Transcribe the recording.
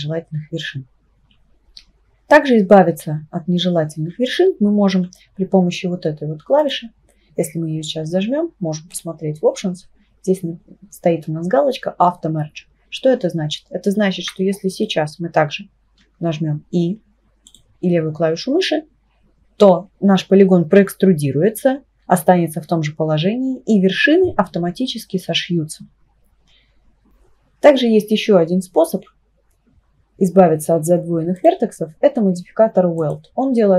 желательных вершин. Также избавиться от нежелательных вершин мы можем при помощи вот этой вот клавиши. Если мы ее сейчас зажмем, можем посмотреть в Options. Здесь стоит у нас галочка Auto Merge. Что это значит? Это значит, что если сейчас мы также нажмем и левую клавишу мыши, то наш полигон проэкструдируется, останется в том же положении, и вершины автоматически сошьются. Также есть еще один способ избавиться от задвоенных вертексов. Это модификатор Weld. Он делает